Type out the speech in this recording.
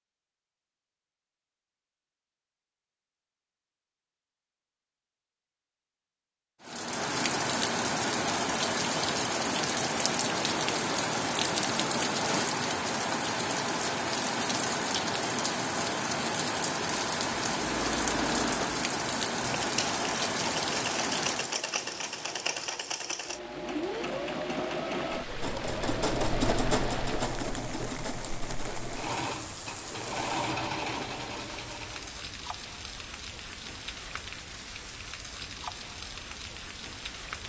(no speech)